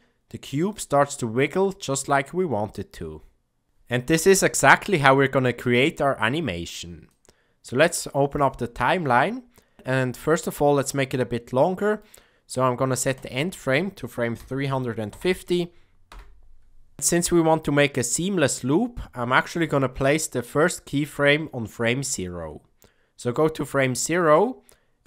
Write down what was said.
the cube starts to wiggle just like we want it to. And this is exactly how we're gonna create our animation. So let's open up the timeline. And first of all, let's make it a bit longer. So I'm gonna set the end frame to frame 350. Since we want to make a seamless loop, I'm actually gonna place the first keyframe on frame 0. So go to frame 0